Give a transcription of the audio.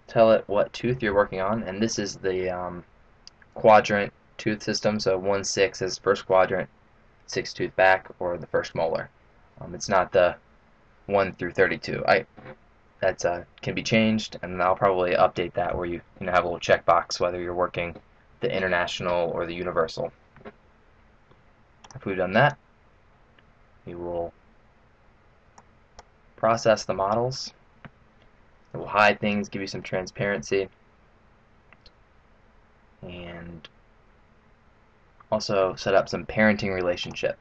tell it what tooth you're working on, and this is the quadrant tooth system, so 1-6 is first quadrant, 6 tooth back, or the first molar. It's not the 1 through 32. That can be changed, and I'll probably update that where you can have a little checkbox whether you're working the international or the universal. If we've done that, we will process the models. It will hide things, give you some transparency, and also set up some parenting relationships.